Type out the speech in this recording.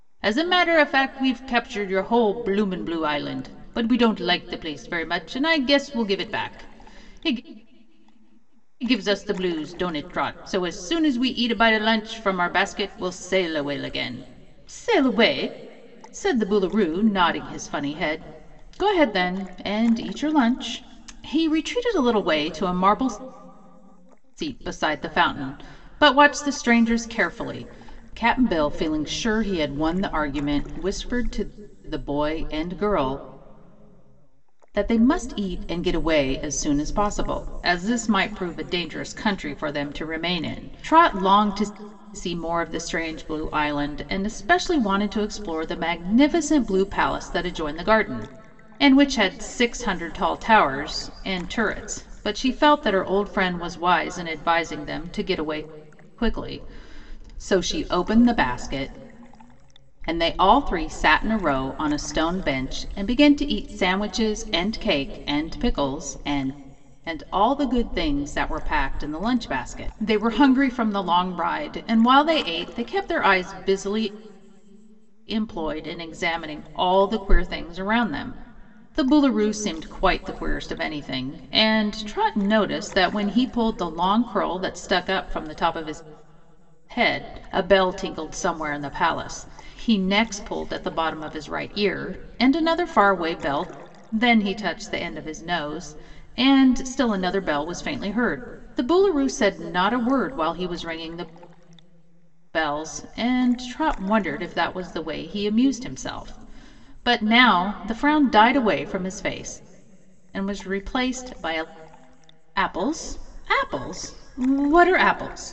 As a matter of fact, we've captured your whole bloomin' blue island, but we don't like the place very much, and I guess we'll give it back. It gives us the blues, don't it, Trot? So as soon as we eat a bite of lunch from our basket we'll sail away again." "Sail away?" said the Boolooroo, nodding his funny head. "Go ahead, then, and eat your lunch." He retreated a little way to a marble seat beside the fountain, but watched the strangers carefully. Cap'n Bill, feeling sure he had won the argument, whispered to the boy and girl that they must eat and get away as soon as possible, as this might prove a dangerous country for them to remain in. Trot longed to see more of the strange blue island, and especially wanted to explore the magnificent blue palace that adjoined the garden, and which had 600 tall towers and turrets. But she felt that her old friend was wise in advising them to get away quickly. So she opened the basket, and they all three sat in a row on a stone bench and began to eat sandwiches and cake and pickles and all the good things that were packed in the lunch basket. They were hungry from the long ride, and while they ate they kept their eyes busily employed in examining all the queer things around them. The Boolooroo seemed quite the queerest of anything, and Trot noticed that when he pulled the long curl that stuck up from the top of his head, a bell tinkled somewhere in the palace. He next pulled at the bottom of his right ear, and another faraway bell. Then he touched the end of his nose, and still another bell was faintly heard. The Boolooroo said not a word while he was ringing the bells, and Trot wondered if that was the way he amused himself. But now the frown died away from his face and was replaced by apples. Apples? What are apples?